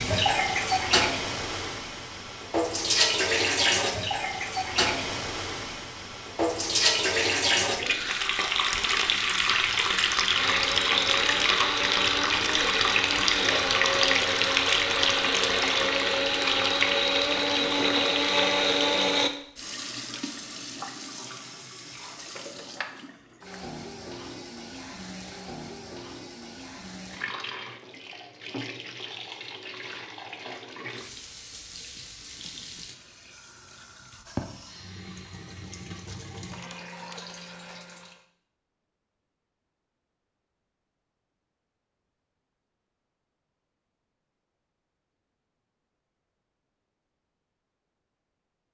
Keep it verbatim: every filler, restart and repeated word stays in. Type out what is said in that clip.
(no speech)